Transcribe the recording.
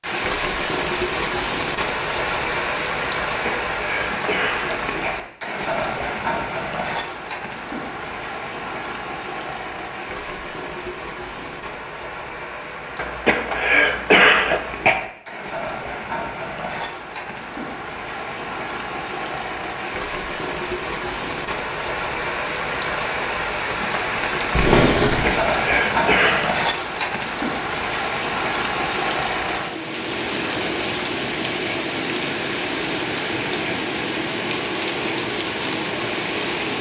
(no speech)